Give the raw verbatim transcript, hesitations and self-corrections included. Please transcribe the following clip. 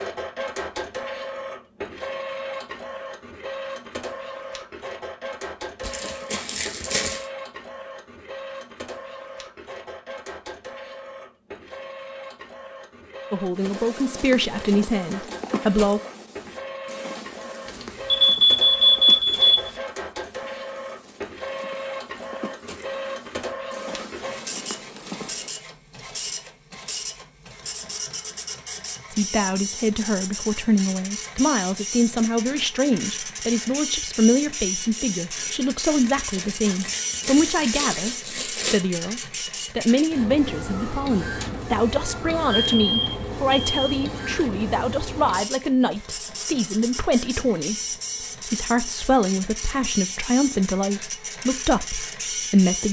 holding a broken spear shaft in his hand. A blow. He bowed his head to her before turning away. To Miles it seemed somehow very strange that his lordship's familiar face and figure should look so exactly the same. "From which I gather," said the Earl, "that many adventures have befallen thee. Thou dost bring honour to me, for I tell thee truly thou dost ride like a knight seasoned in twenty tourneys." His heart, swelling with a passion of triumphant delight, looked up and met the